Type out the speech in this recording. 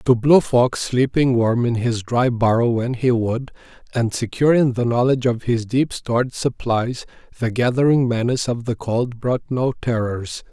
To Blue Fox, sleeping warm in his dry burrow when he would, and secure in the knowledge of his deep-stored supplies, the gathering menace of the cold brought no terrors.